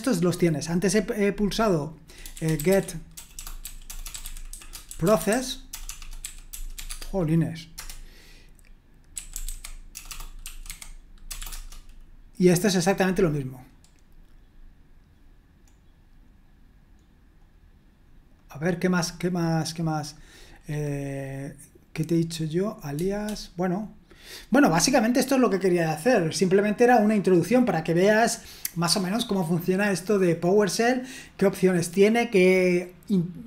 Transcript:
estos los tienes. Antes he pulsado get process. Jolines. Y esto es exactamente lo mismo. A ver, ¿qué más? ¿Qué te he dicho yo? Alias. Bueno, básicamente esto es lo que quería hacer. Simplemente era una introducción para que veas más o menos cómo funciona esto de PowerShell, qué opciones tiene, qué